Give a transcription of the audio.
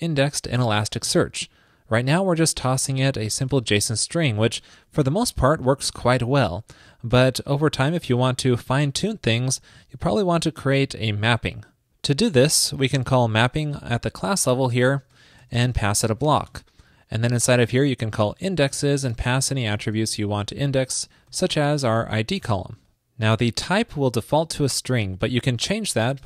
indexed in Elasticsearch. Right now we're just tossing it a simple JSON string, which for the most part works quite well. But over time, if you want to fine-tune things, you probably want to create a mapping. To do this, we can call mapping at the class level here and pass it a block. And then inside of here, you can call indexes and pass any attributes you want to index, such as our ID column. Now the type will default to a string, but you can change that